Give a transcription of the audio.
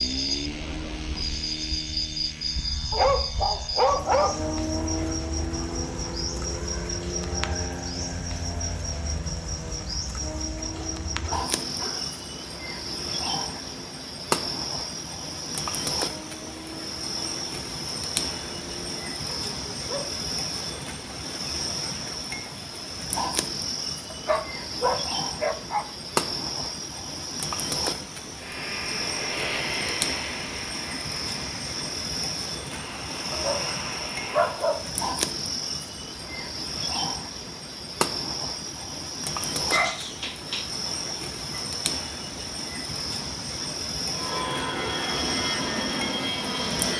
(no speech)